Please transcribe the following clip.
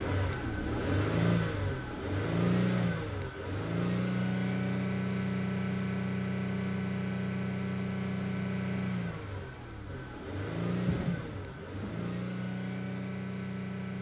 (no speech)